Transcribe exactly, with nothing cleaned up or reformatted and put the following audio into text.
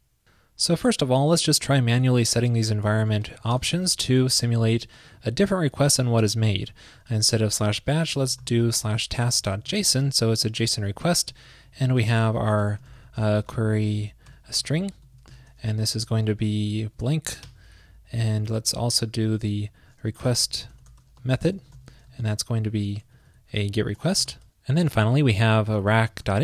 So first of all, let's just try manually setting these environment options to simulate a different request than what is made. Instead of slash batch, let's do slash task.json, so it's a JSON request, and we have our uh, query string, and this is going to be blank, and let's also do the request method, and that's going to be a get request. And then finally we have a rack.in